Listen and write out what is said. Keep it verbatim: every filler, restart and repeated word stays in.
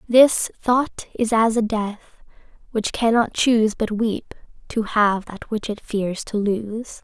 This thought is as a death, which cannot choose but weep to have that which it fears to lose.